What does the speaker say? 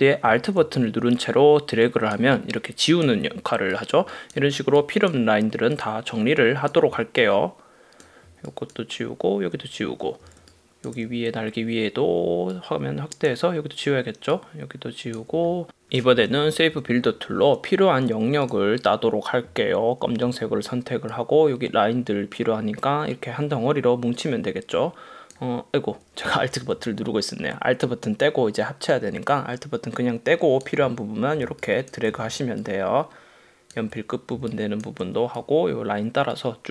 때 Alt 버튼을 누른 채로 드래그를 하면 이렇게 지우는 역할을 하죠. 이런 식으로 필요 없는 라인들은 다 정리를 하도록 할게요. 이것도 지우고 여기도 지우고 여기 위에 날개 위에도 화면 확대해서 여기도 지워야겠죠. 여기도 지우고 이번에는 세이프 빌더 툴로 필요한 영역을 따도록 할게요. 검정색을 선택을 하고 여기 라인들 필요하니까 이렇게 한 덩어리로 뭉치면 되겠죠. 아이고 제가 Alt 버튼을 누르고 있었네요. Alt 버튼 떼고 이제 합쳐야 되니까 Alt 버튼 그냥 떼고 필요한 부분만 이렇게 드래그 하시면 돼요. 연필 끝부분 되는 부분도 하고 이 라인 따라서 쭉